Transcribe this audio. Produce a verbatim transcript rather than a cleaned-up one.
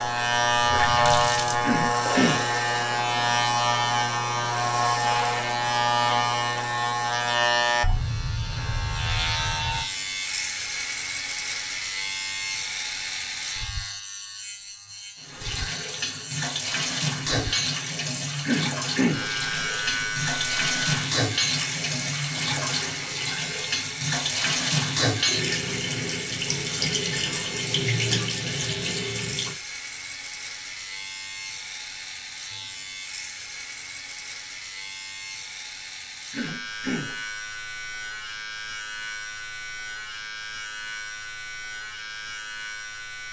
(no speech)